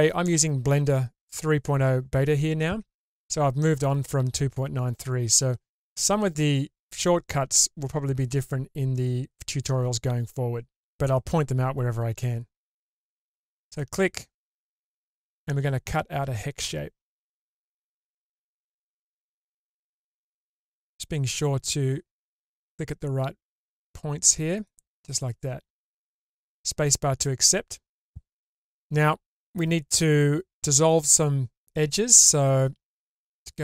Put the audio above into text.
I'm using Blender 3.0 beta here now, so I've moved on from 2.93. So some of the shortcuts will probably be different in the tutorials going forward, but I'll point them out wherever I can. So click, and we're going to cut out a hex shape. Just being sure to click at the right points here, just like that. Spacebar to accept. Now we need to dissolve some edges, so